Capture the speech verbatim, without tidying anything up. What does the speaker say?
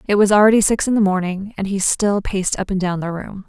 It was already six in the morning, and he still paced up and down the room.